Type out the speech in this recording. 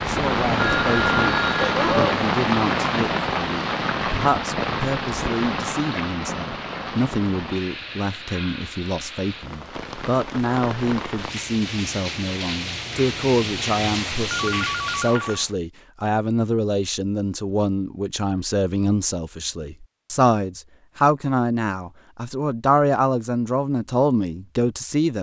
saw where his boat went, but he did not look for me, perhaps purposely deceiving himself. Nothing would be left him if he lost faith in me. But now he could deceive himself no longer. To a cause which I am pushing selfishly, I have another relation than to one which I am serving unselfishly. Besides, how can I now, after what Darya Alexandrovna told me, go to see them?